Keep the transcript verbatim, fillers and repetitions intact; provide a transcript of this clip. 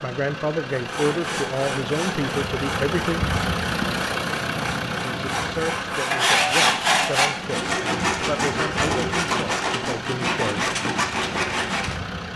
My grandfather gave orders to all his own people to do everything to search that was right, but unfit, but was unable himself to take any care.